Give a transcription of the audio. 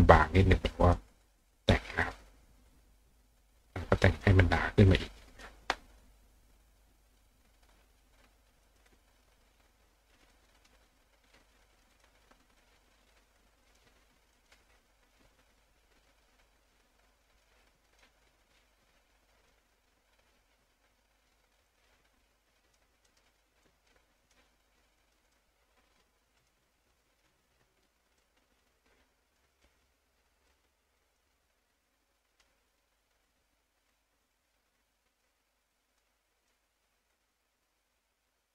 บางนิดนึงแต่ว่าแต่งนะครับก็แต่งให้มันหนาขึ้นมาอีก